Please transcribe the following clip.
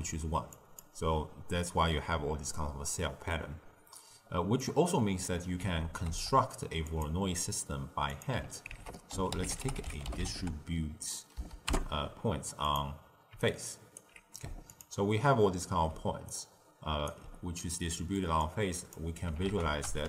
choose 1. So that's why you have all this kind of a cell pattern, which also means that you can construct a Voronoi system by hand. So let's take a distribute points on face. Okay. So we have all these kind of points, which is distributed on face. We can visualize that